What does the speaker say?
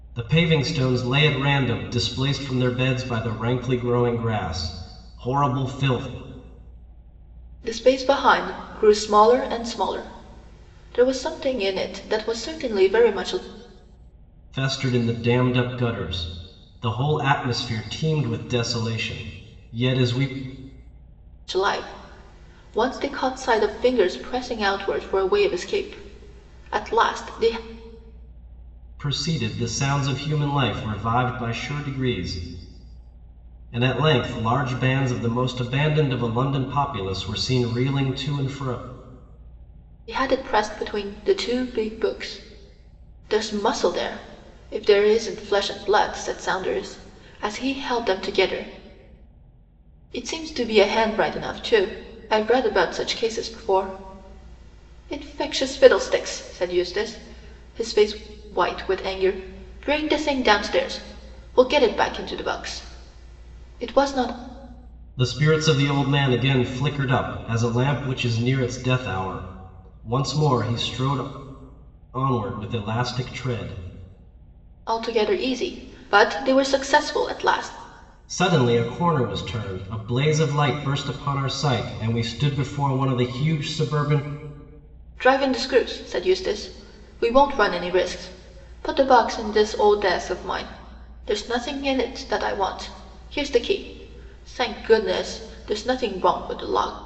The paving stones lay at random, displaced from their beds by the rankly growing grass. Horrible filth. The space behind grew smaller and smaller. There was something in it that was certainly very much festered in the dammed-up gutters. The whole atmosphere teemed with desolation. Yet as we life, once they caught sight of fingers pressing outward for a way of escape. At last they proceeded, the sounds of human life revived by sure degrees. And at length large bands of the most abandoned of a London populace were seen reeling to and fro. They had it pressed between the two big books. "There's muscle there, if there isn't flesh and blood," said Saunders, as he held them together. "It seems to be a handwright enough, too. I've read about such cases before." "Infectious fiddlesticks," said Eustace, his face white with anger. "Bring the thing downstairs. We'll get it back into the box." It was not. The spirits of the old man again flickered up, as a lamp which is near its death hour. Once more he strode onward with elastic tread. Altogether easy, but they were successful at last. Suddenly a corner was turned, a blaze of light burst upon our sight, and we stood before one of the huge suburban... "Drive in the screws," said Eustace. "We won't run any risks. Put the box in this old desk of mine. There's nothing in it that I want. Here's the key. Thank goodness, there's nothing wrong with the lock."